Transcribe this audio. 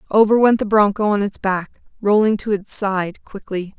Over went the bronco on its back, rolling to its side quickly.